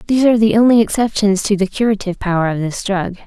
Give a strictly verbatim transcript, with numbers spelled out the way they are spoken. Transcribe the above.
These are the only exceptions to the curative power of this drug.